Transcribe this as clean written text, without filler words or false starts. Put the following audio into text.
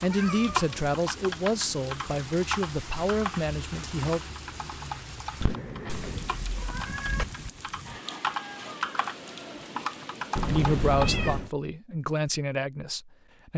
And indeed, said Traddles, it was sold by virtue of the power of management he held. Knitting her brows thoughtfully and glancing at Agnes.